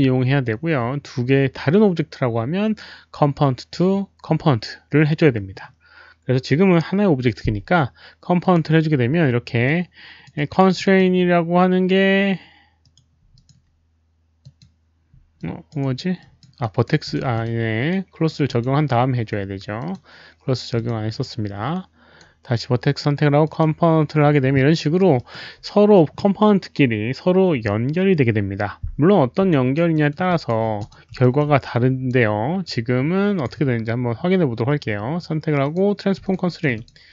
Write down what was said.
이용해야 되고요. 두 개의 다른 오브젝트라고 하면 component to component를 해줘야 됩니다. 그래서 지금은 하나의 오브젝트니까 component를 해주게 되면 이렇게 constraint이라고 하는 게 버텍스, 클로스를 적용한 다음 해줘야 되죠. 클로스 적용 안 했었습니다. 다시 버텍스 선택을 하고 컴포넌트를 하게 되면 이런 식으로 서로 컴포넌트끼리 서로 연결이 되게 됩니다. 물론 어떤 연결이냐에 따라서 결과가 다른데요. 지금은 어떻게 되는지 한번 확인해 보도록 할게요. 선택을 하고 트랜스폼 컨스트레인트